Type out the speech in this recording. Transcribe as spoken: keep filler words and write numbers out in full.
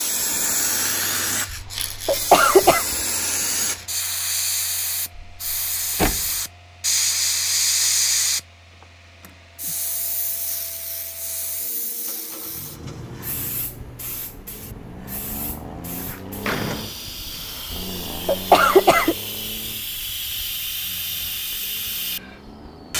(no speech)